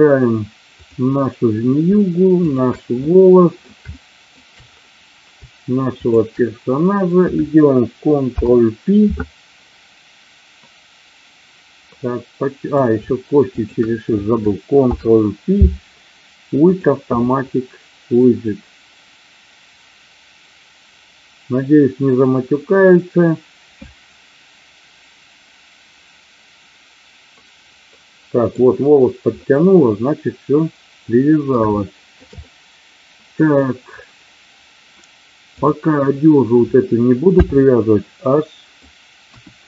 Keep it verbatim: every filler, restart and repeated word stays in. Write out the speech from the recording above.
Ставим нашу змеюгу, наш голос, нашего персонажа и делаем контроль пи. Так, а, еще косточки решил, забыл. контроль пи. With Automatic Widget. Надеюсь, не заматюкается. Так, вот волос подтянуло, значит все привязалось. Так, пока одежду вот эту не буду привязывать, аж